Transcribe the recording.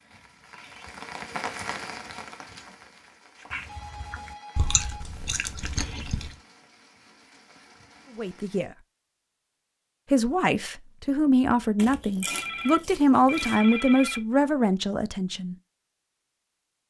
Wait the year. His wife, to whom he offered nothing, looked at him all the time with the most reverential attention.